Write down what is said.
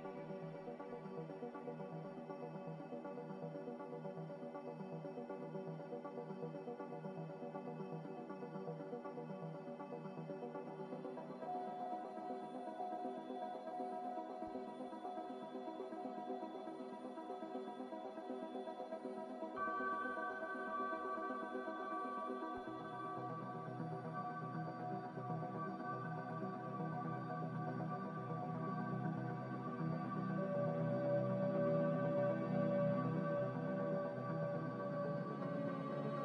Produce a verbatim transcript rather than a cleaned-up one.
(no speech)